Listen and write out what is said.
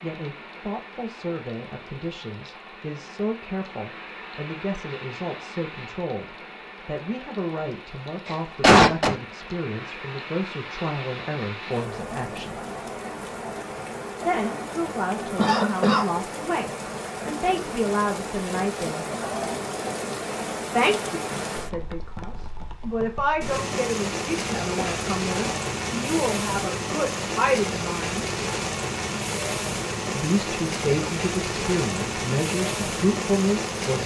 Yet a thoughtful survey of conditions is so careful, and the guessing at results so controlled, that we have a right to mark off the collective experience from the grosser trial and error forms of action. Then, True-Cloud told him how he lost his way, and begged to be allowed to spend the night there. "Thank you," said Big Klaus, "but if I don't get any sleep now when I come in, you will have a good fighting mind." These two phases of experience measure the fruitfulness or